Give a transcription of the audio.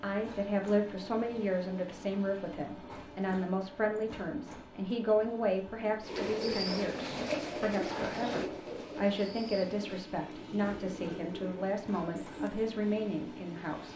I that have lived for so many years under the same roof with him, and on the most friendly terms, and he going away perhaps for these 10 years, perhaps forever, I should think it a disrespect not to see him to the last moment of his remaining in the house.